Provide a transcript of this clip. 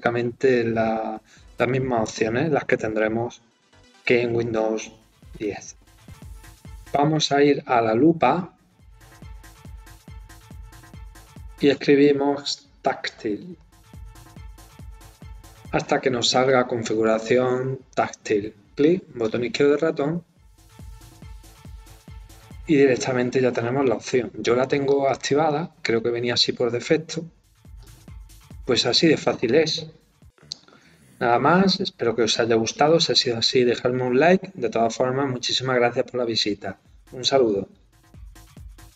prácticamente las mismas opciones las que tendremos que en Windows 10. Vamos a ir a la lupa y escribimos táctil hasta que nos salga configuración táctil. Clic, botón izquierdo del ratón y directamente ya tenemos la opción. Yo la tengo activada, creo que venía así por defecto. Pues así de fácil es. Nada más, espero que os haya gustado. Si ha sido así, dejadme un like. De todas formas, muchísimas gracias por la visita. Un saludo.